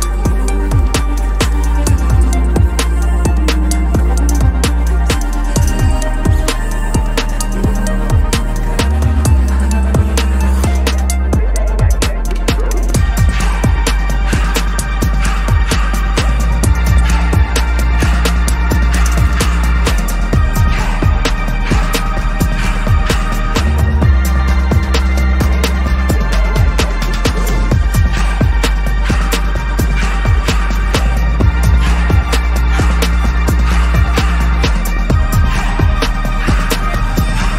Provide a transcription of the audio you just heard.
(no speech)